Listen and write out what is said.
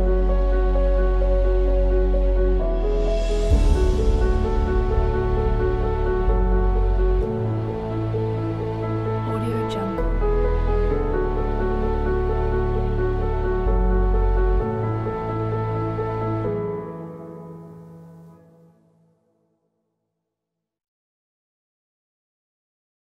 (no speech)